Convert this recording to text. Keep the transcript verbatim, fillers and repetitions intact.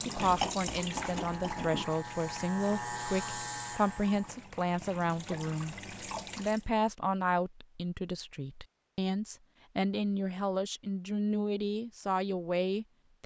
He paused for an instant on the threshold for a single, quick, comprehensive glance around the room, then passed on out into the street. "And and in your hellish ingenuity saw your way